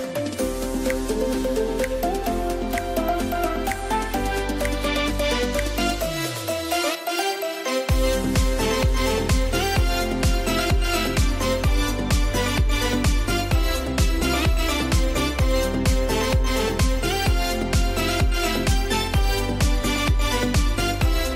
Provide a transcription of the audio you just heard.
(no speech)